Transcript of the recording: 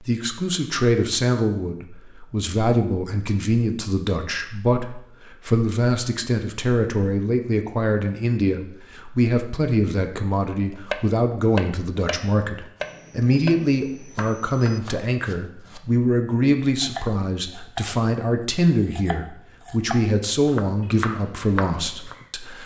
The exclusive trade of sandalwood was valuable and convenient to the Dutch, but, from the vast extent of territory lately acquired in India, we have plenty of that commodity without going to the Dutch market. Immediately on our coming to anchor, we were agreeably surprised to find our tinder here, which we had so long given up for lost.